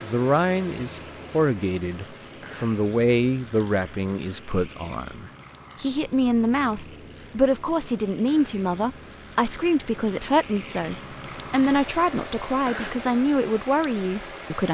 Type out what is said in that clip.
The rind is corrugated from the way the wrapping is put on. He hit me in the mouth, but of course he didn't mean to, Mother. I screamed because it hurt me so, and then I tried not to cry because I knew it would worry you.